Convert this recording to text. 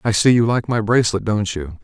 I see you like my bracelet, don't you?